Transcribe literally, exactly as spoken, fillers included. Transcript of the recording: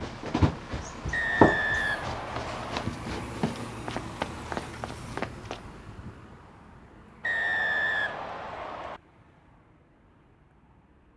(no speech)